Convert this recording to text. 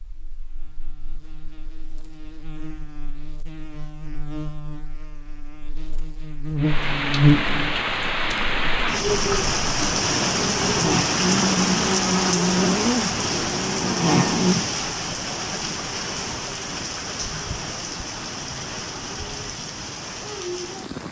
(no speech)